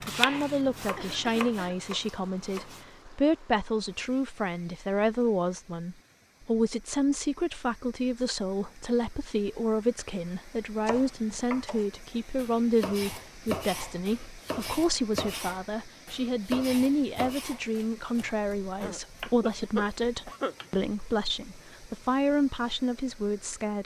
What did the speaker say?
The grandmother looked up with shining eyes as she commented, "Bert Bethel's a true friend if there ever was one." Or was it some secret faculty of the soul, telepathy or of its kin, that roused and sent her to keep her rendezvous with destiny? Of course he was her father. She had been a ninny ever to dream contrariwise, or that it mattered. Blushing. The fire and passion of his words scared